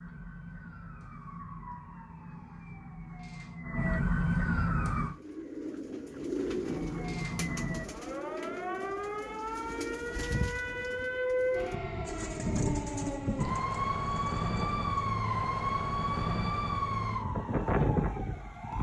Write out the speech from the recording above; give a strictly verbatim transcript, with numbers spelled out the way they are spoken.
(no speech)